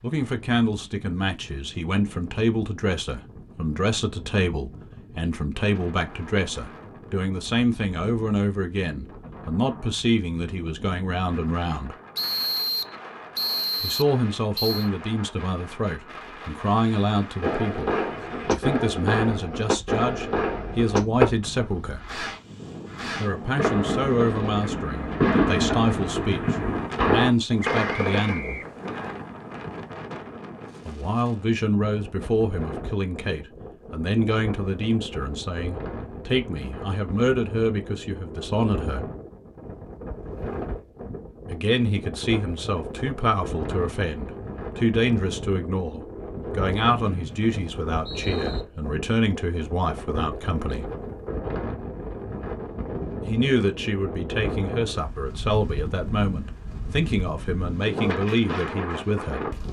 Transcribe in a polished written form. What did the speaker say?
Looking for candlestick and matches, he went from table to dresser, from dresser to table, and from table back to dresser, doing the same thing over and over again, and not perceiving that he was going round and round. He saw himself holding the Deemster by the throat, and crying aloud to the people, "You think this man is a just judge? He is a whited sepulchre." There are passions so overmastering that they stifle speech. Man sinks back to the animal. A wild vision rose before him of killing Kate, and then going to the Deemster and saying, "Take me, I have murdered her because you have dishonoured her." Again he could see himself too powerful to offend, too dangerous to ignore, going out on his duties without cheer, and returning to his wife without company. He knew that she would be taking her supper at Selby at that moment, thinking of him and making believe that he was with her.